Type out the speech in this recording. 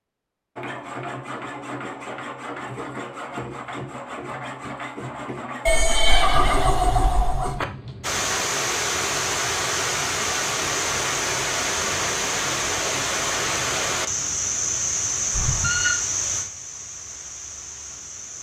(no speech)